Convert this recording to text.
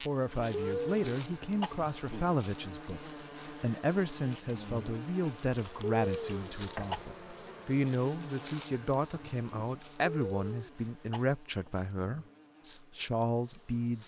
4 or 5 years later, he came across Rafalovich's book, and ever since has felt a real debt of gratitude to its author. Do you know that since your daughter came out, everyone has been enraptured by her? Shawls, beads,